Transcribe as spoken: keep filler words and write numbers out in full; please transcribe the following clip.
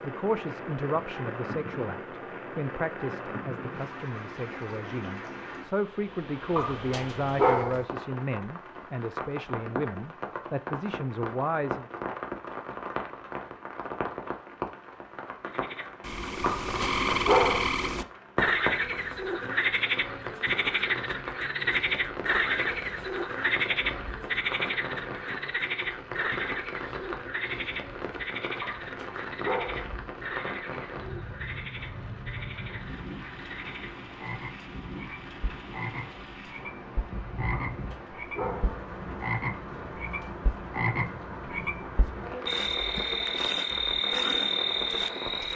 The cautious interruption of the sexual act, when practiced as the customary sexual regime, so frequently causes the anxiety neurosis in men, and especially in women, that physicians are wise